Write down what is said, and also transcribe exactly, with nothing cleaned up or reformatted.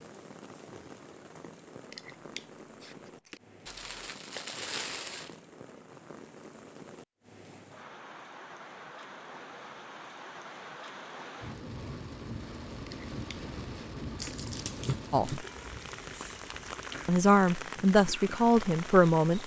his arm, and thus recalled him for a moment